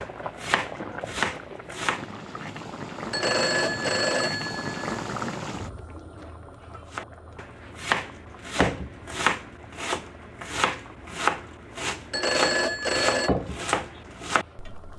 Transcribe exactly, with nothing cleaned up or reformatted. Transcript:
(no speech)